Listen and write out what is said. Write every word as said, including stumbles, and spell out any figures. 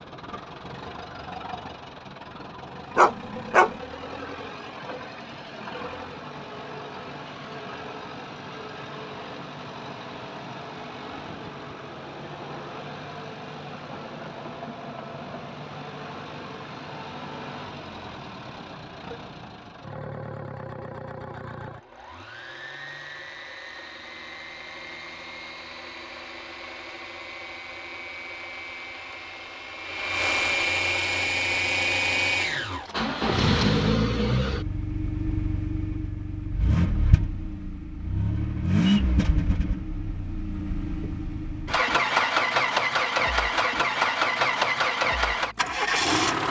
(no speech)